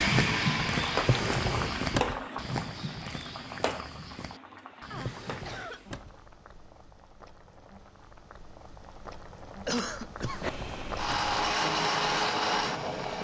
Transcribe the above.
(no speech)